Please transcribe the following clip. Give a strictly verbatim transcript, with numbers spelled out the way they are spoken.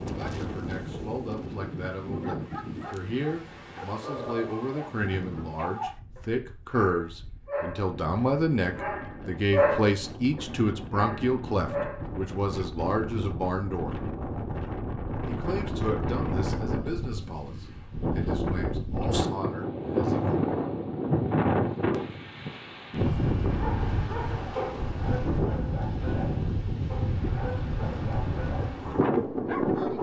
After her neck swelled up like that of a woman. For here muscles lay over the cranium in large, thick curves, until down by the neck they gave place each to its bronchial cleft, which was as large as a barn door. He claims to have done this as a business policy, and disclaims all slaughter as illegal.